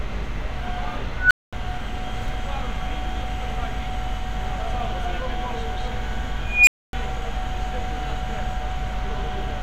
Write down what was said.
(no speech)